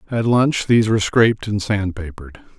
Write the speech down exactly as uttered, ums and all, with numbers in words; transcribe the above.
At lunch, these were scraped and sandpapered.